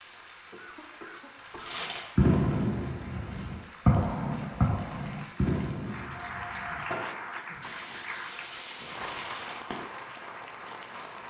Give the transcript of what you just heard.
(no speech)